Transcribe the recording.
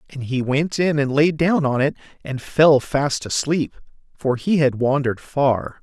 And he went in and laid down on it, and fell fast asleep, for he had wandered far.